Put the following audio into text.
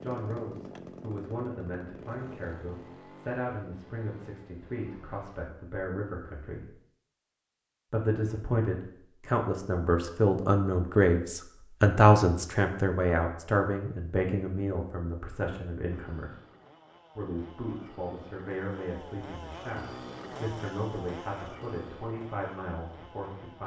John Rose, who was one of the men to find Cariboo, set out in the spring of '63 to prospect the Bear River country. Of the disappointed, countless numbers filled unknown graves, and thousands tramped their way out starving and begging a meal from the procession of incomers. Were loose boots while the surveyor lay asleep in the shack, Mr. Moberly hasn't footed 25 miles before he could find